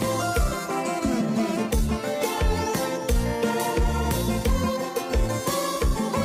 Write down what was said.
(no speech)